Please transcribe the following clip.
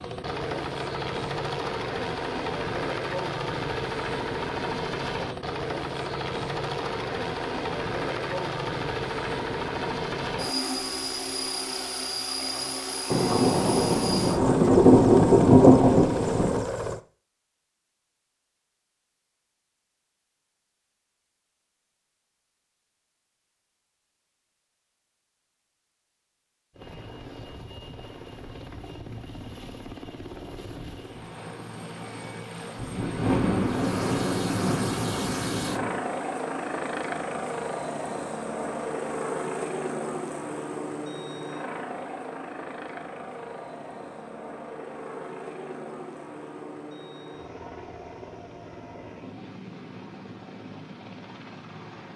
(no speech)